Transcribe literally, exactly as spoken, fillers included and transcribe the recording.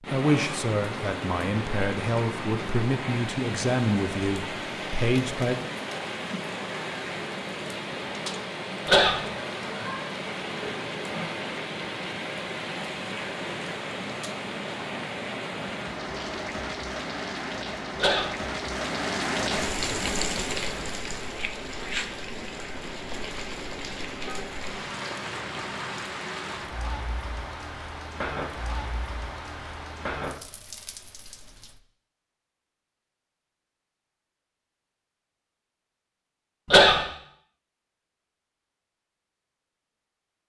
I wish, sir, that my impaired health would permit me to examine with you, page by...